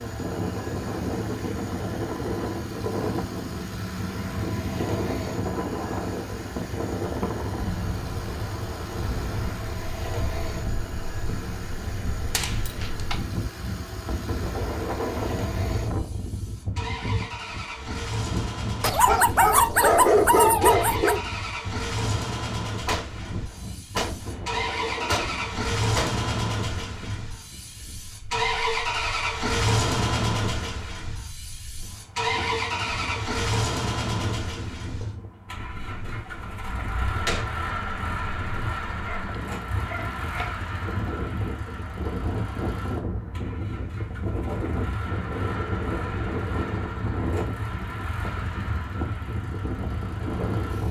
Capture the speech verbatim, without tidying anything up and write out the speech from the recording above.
(no speech)